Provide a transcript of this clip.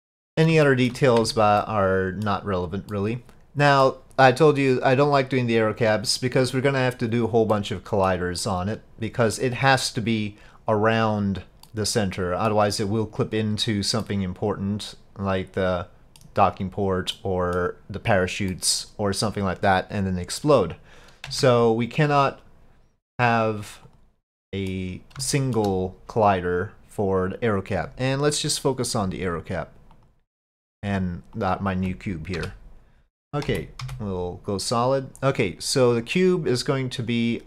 Any other details are not relevant, really. Now, I told you I don't like doing the aerocabs because we're going to have to do a whole bunch of colliders on it because it has to be around the center. Otherwise, it will clip into something important like the docking port or the parachutes or something like that and then explode. So we cannot have a single collider for the aerocab. And let's just focus on the aerocab and my new cube here. Okay, we'll go solid. Okay, so the cube is going to be